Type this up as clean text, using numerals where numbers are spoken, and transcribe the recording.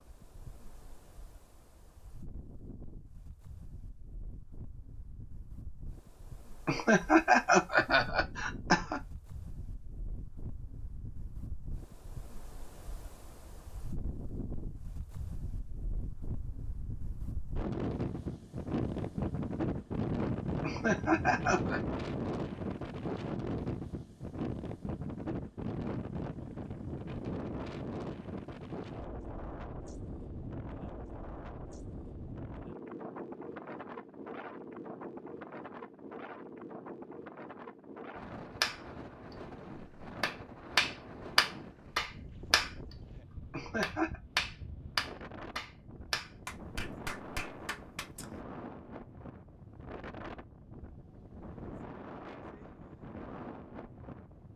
(no speech)